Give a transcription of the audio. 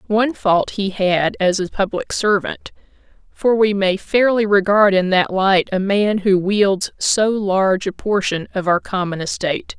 one fault he had as a public servant, for we may fairly regard in that light a man who wields so large a portion of our common estate.